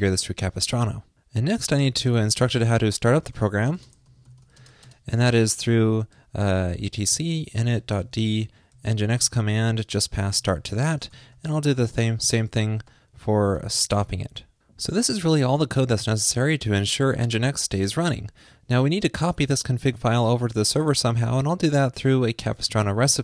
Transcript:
configure this through Capistrano. And next I need to instruct it how to start up the program, and that is through etc init.d nginx command, just pass start to that, and I'll do the same thing for stopping it. So this is really all the code that's necessary to ensure nginx stays running. Now we need to copy this config file over to the server somehow, and I'll do that through a Capistrano recipe.